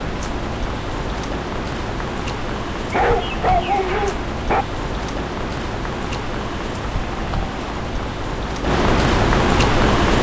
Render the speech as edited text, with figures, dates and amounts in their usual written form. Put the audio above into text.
(no speech)